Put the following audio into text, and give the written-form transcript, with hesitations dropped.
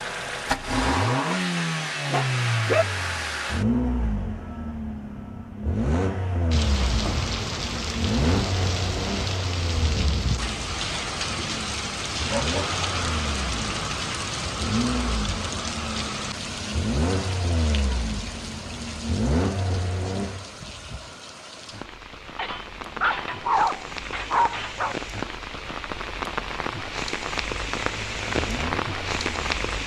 (no speech)